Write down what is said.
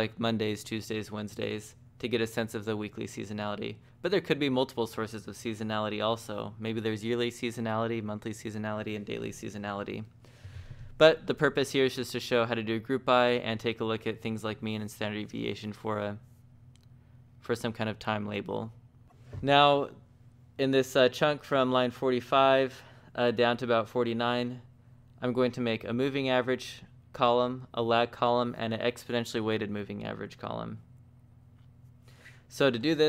like Mondays, Tuesdays, Wednesdays, to get a sense of the weekly seasonality. But there could be multiple sources of seasonality also. Maybe there's yearly seasonality, monthly seasonality, and daily seasonality. But the purpose here is just to show how to do a group by and take a look at things like mean and standard deviation for some kind of time label. Now, in this chunk from line 45 down to about 49, I'm going to make a moving average column, a lag column, and an exponentially weighted moving average column. So to do this,